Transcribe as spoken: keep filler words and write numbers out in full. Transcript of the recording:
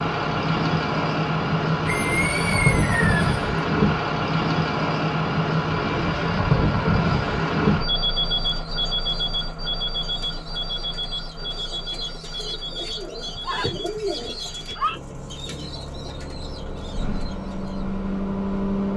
(no speech)